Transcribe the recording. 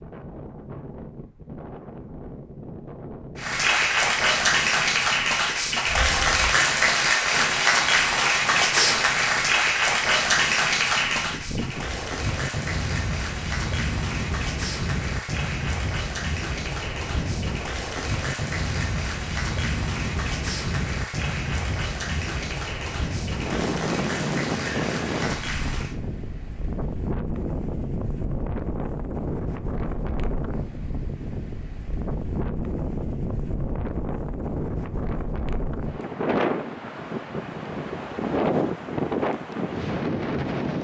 (no speech)